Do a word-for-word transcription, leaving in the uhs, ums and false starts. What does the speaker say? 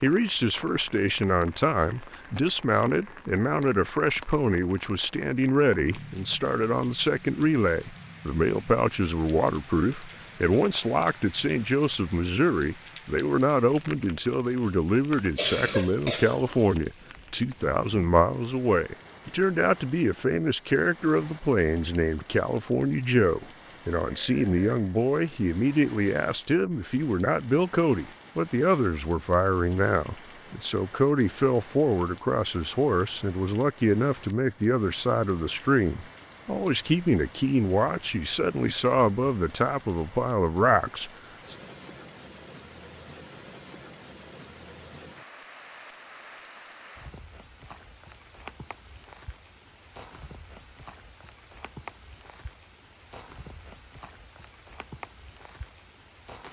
He reached his first station on time, dismounted, and mounted a fresh pony which was standing ready, and started on the second relay. The mail pouches were waterproof, and once locked at Saint Joseph, Missouri, they were not opened until they were delivered in Sacramento, California, two thousand miles away. He turned out to be a famous character of the plains named California Joe, and on seeing the young boy, he immediately asked him if he were not Bill Cody. But the others were firing now, and so Cody fell forward across his horse and was lucky enough to make the other side of the stream. Always keeping a keen watch, he suddenly saw above the top of a pile of rocks